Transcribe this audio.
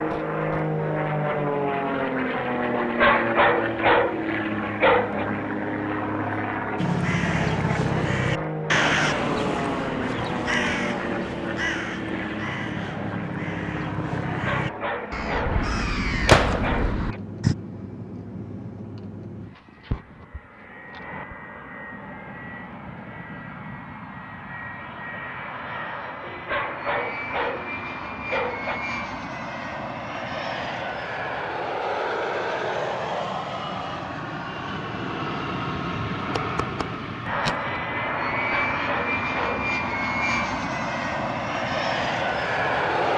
(no speech)